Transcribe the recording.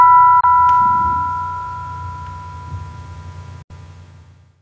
(no speech)